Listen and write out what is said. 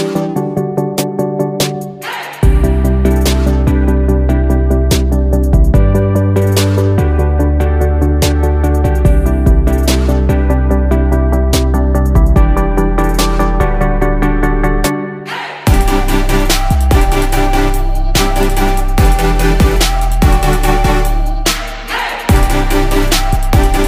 (no speech)